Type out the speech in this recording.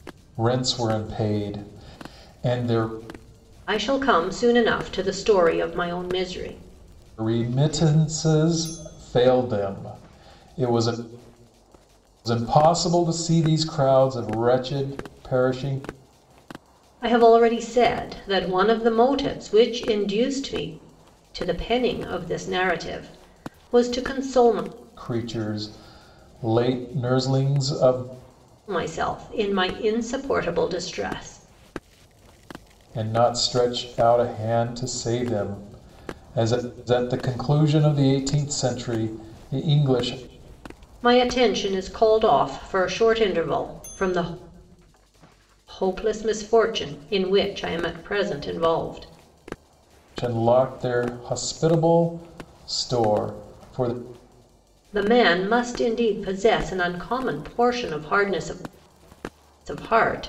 Rents were unpaid, and their... I shall come soon enough to the story of my own misery. Remittances failed them. It was impossible to see these crowds of wretched, perishing... I have already said that one of the motives which induced me to the penning of this narrative was to console my creatures, late nurslings of myself in my insupportable distress, and not stretch out a hand to save them, as at the conclusion of the 18th century, the English... My attention is called off for a short interval from the hopeless misfortune in which I am at present involved, and locked their hospitable store for the man must indeed possess an uncommon portion of hardness of heart